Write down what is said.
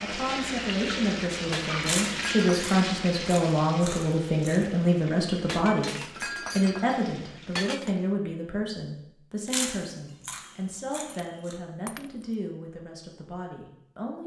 Applying separation of this little finger, should this consciousness go along with the little finger and leave the rest of the body, it is evident the little finger would be the person, the same person, and self then would have nothing to do with the rest of the body. Only